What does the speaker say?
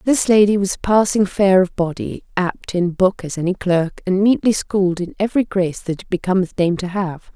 This lady was passing fair of body, apt in book as any clerk, and meetly schooled in every grace that it becometh dame to have.